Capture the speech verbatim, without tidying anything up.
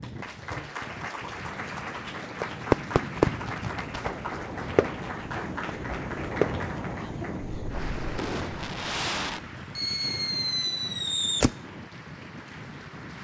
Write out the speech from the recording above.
(no speech)